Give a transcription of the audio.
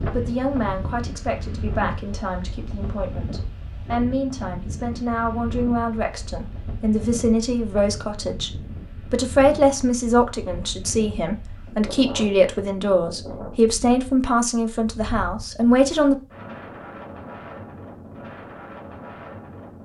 but the young man quite expected to be back in time to keep the appointment, and meantime he spent an hour wandering round Rexton, in the vicinity of Rose Cottage. But afraid lest Mrs. Octagon should see him, and keep Juliet within doors, he abstained from passing in front of the house, and waited on the